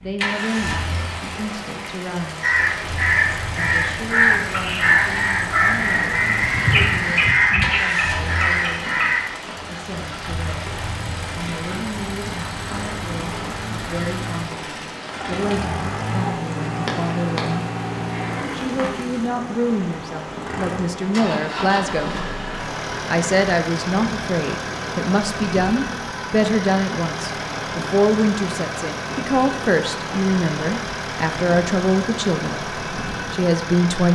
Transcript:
They have an instinct to run. And they surely run very confident. She hoped you would not ruin yourself, like Mr. Miller of Glasgow. I said I was not afraid. It must be done, better done at once, before winter sets in. He called first, you remember, after our trouble with the children. She has been 20